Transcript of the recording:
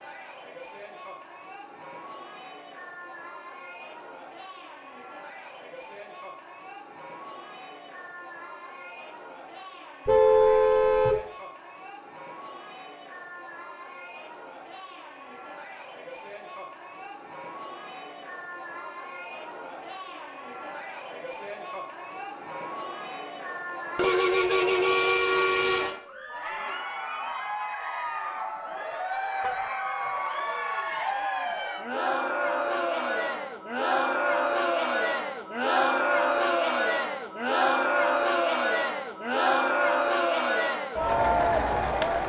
(no speech)